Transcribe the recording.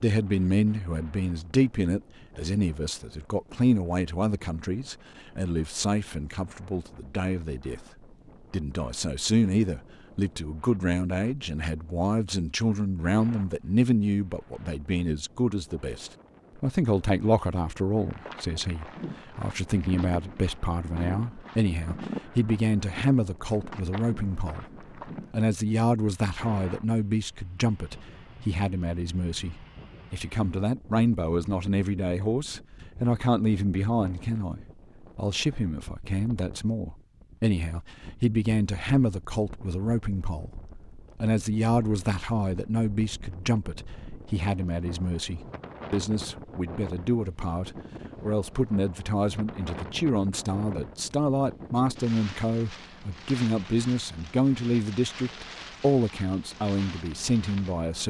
There had been men who had been as deep in it as any of us that had got clean away to other countries and lived safe and comfortable to the day of their death. Didn't die so soon either, lived to a good round age and had wives and children round them that never knew but what they'd been as good as the best. "I think I'll take Lockett after all," says he, after thinking about it best part of an hour. Anyhow, he began to hammer the colt with a roping pole, and as the yard was that high that no beast could jump it, he had him at his mercy. If you come to that, Rainbow is not an everyday horse, and I can't leave him behind, can I? I'll ship him if I can, that's more. Anyhow, he began to hammer the colt with a roping pole, and as the yard was that high that no beast could jump it, he had him at his mercy. Business, we'd better do it apart, or else put an advertisement into the Cheer-on Star that Starlight, Marston and Co. are giving up business and going to leave the district, all accounts owing to be sent in by a